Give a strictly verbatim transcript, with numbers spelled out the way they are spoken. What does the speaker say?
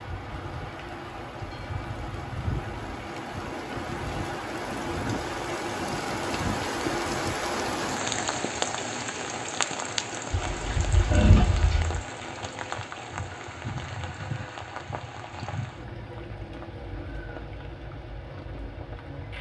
(no speech)